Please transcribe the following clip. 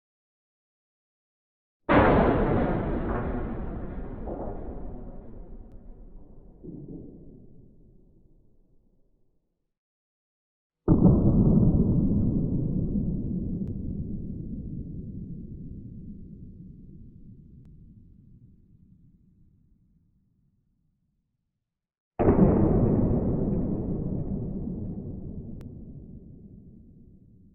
(no speech)